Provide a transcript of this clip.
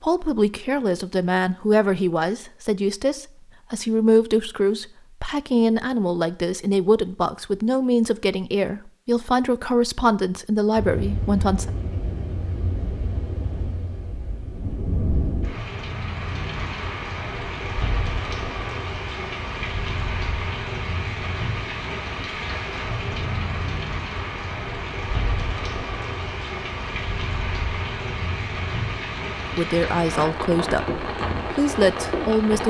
"Palpably careless of the man, whoever he was," said Eustace, as he removed the screws. "Packing an animal like this in a wooden box with no means of getting air. You'll find your correspondence in the library," went on Sam. With their eyes all closed up. "Please let old Mr.